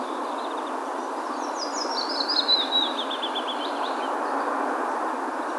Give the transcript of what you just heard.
(no speech)